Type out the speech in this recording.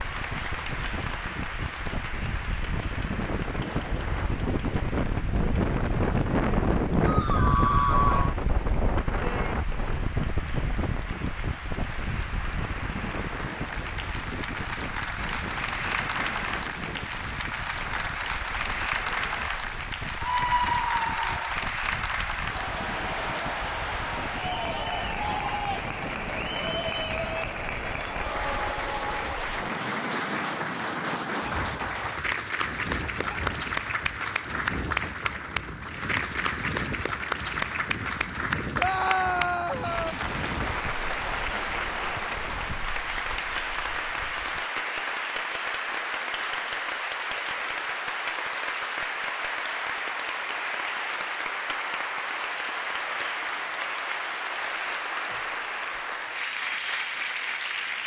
(no speech)